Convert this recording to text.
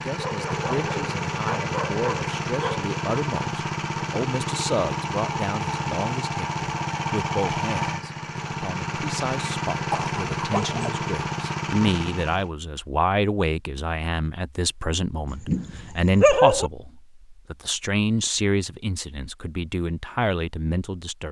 Just as the bridges and high and poor were stretched to the uttermost, old Mr. Suggs brought down his longest hickory with both hands on the precise spot where the tension was greatest. Me, that I was as wide awake as I am at this present moment, and impossible that the strange series of incidents could be due entirely to mental disturbance.